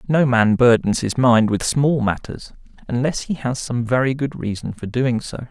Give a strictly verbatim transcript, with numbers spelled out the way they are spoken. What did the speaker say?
No man burdens his mind with small matters, unless he has some very good reason for doing so.